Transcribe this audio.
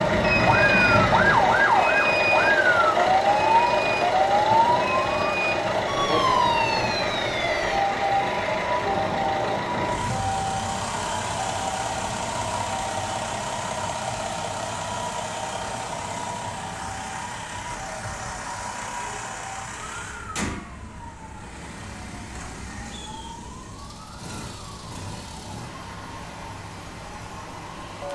(no speech)